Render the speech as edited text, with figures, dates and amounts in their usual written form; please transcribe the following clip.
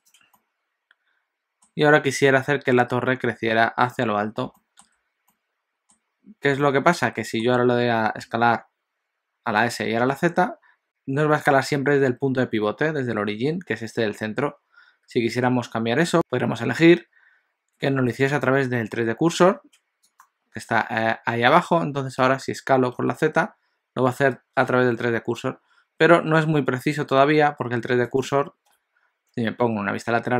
Y ahora quisiera hacer que la torre creciera hacia lo alto. ¿Qué es lo que pasa? Que si yo ahora le doy a escalar a la S y ahora a la Z, nos va a escalar siempre desde el punto de pivote, desde el origin, que es este del centro. Si quisiéramos cambiar eso, podríamos elegir que nos lo hiciese a través del 3D cursor, que está ahí abajo. Entonces ahora si escalo con la Z, lo va a hacer a través del 3D cursor. Pero no es muy preciso todavía porque el 3D cursor, si me pongo una vista lateral